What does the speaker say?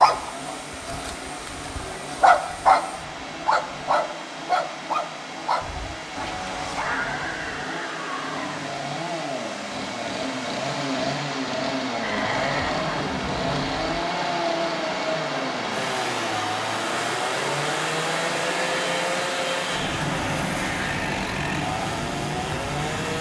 (no speech)